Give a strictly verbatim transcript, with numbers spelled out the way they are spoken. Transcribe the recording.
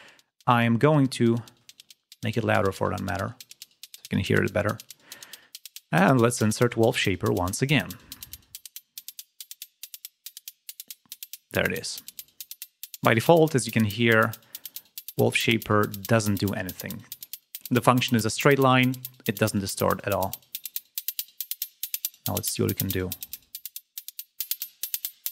I am going to make it louder for that matter, so you can hear it better. And let's insert Wolf Shaper once again. There it is. By default, as you can hear, Wolf Shaper doesn't do anything. The function is a straight line, it doesn't distort at all. Now let's see what we can do.